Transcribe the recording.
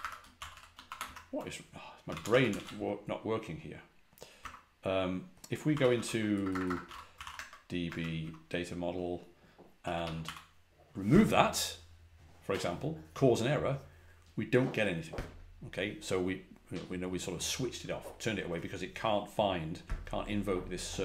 What is my brain not working here? If we go into DB data model and remove that, for example, cause an error, we don't get anything. Okay, so we know we sort of switched it off, turned it away because it can't invoke this